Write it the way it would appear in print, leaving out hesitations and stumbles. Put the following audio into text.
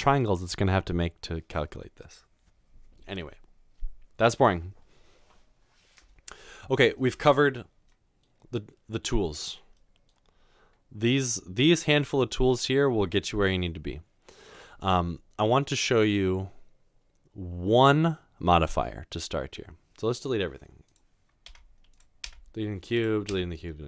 triangles it's going to have to make to calculate this. Anyway, that's boring. Okay, we've covered the tools. These handful of tools here will get you where you need to be. I want to show you one modifier to start here. So let's delete everything. Deleting cube, deleting the cube.